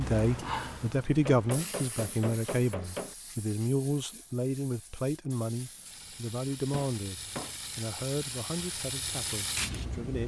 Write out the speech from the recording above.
Day, the Deputy Governor is back in Maracaibo, with his mules laden with plate and money for the value demanded, and a herd of 100 saddle cattle driven in